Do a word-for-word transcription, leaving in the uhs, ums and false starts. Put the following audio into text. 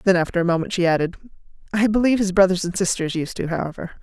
Then after a moment she added, "I believe his brothers and sisters used to, however."